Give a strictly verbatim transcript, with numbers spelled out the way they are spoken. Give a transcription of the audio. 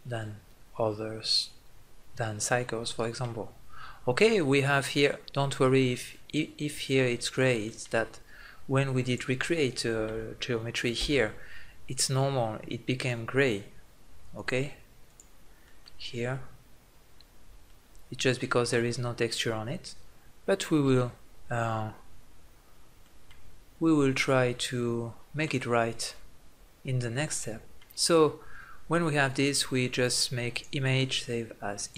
than others, than cycles, for example. Okay, we have here, don't worry if, if here it's gray, it's that when we did recreate uh, geometry here, it's normal, it became gray. Okay, here, it's just because there is no texture on it, but we will uh, we will try to make it right in the next step. So when we have this, we just make image, save as